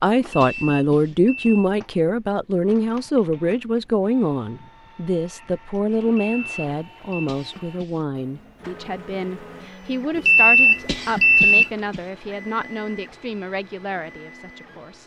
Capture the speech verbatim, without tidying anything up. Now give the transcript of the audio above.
I thought, my Lord Duke, you might care about learning how Silverbridge was going on. This the poor little man said, almost with a whine. Each had been. He would have started up to make another if he had not known the extreme irregularity of such a course.